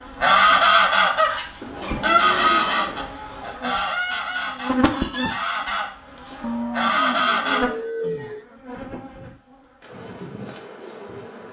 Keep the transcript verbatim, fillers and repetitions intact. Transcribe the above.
(no speech)